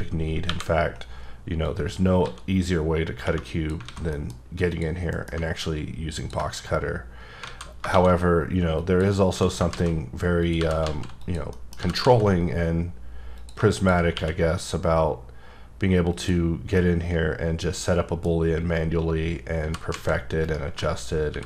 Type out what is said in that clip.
need. In fact, you know, there's no easier way to cut a cube than getting in here and actually using Box Cutter. However, you know, there is also something very, you know, controlling and prismatic, I guess, about being able to get in here and just set up a Boolean manually and perfect it and adjust it and